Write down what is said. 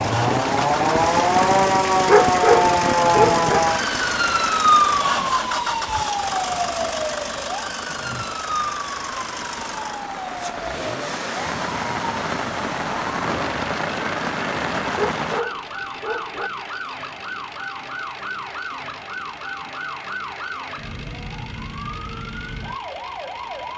(no speech)